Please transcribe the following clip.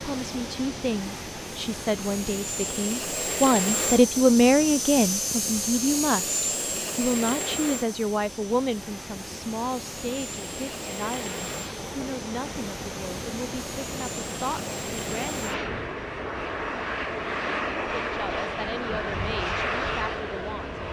Promise me 2 things, she said one day to the king. 1, that if you will marry again, as indeed you must, you will not choose as your wife a woman from some small stage or distant island, who knows nothing of the world and will be taken up with thoughts of your grandmother. Jealous that any other maid should look after the wants of